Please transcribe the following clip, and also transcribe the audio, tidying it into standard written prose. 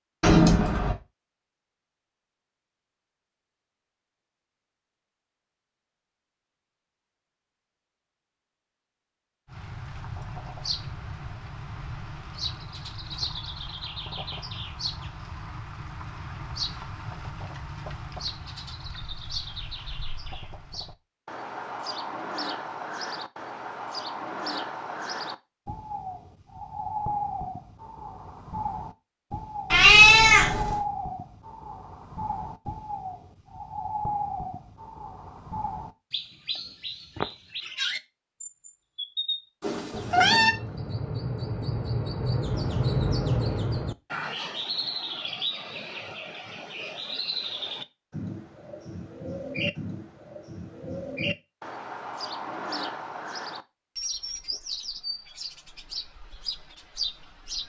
(no speech)